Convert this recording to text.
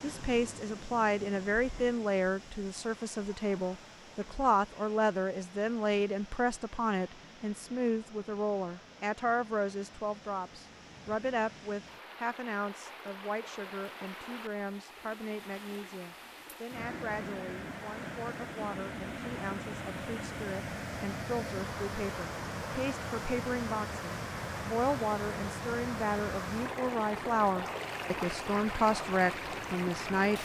This paste is applied in a very thin layer to the surface of the table. The cloth or leather is then laid and pressed upon it and smoothed with a roller. Attar of roses, 12 drops. Rub it up with ½ ounce of white sugar and 2 grams carbonate magnesia. Then add gradually 1 quart of water and 2 ounces of fruit spirit and filter through paper. Paste for papering boxes. Boil water and stirring batter of wheat or rye flour. Like a storm-tossed wreck from this night